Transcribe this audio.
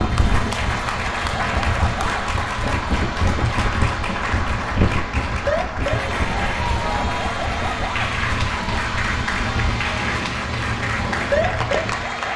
(no speech)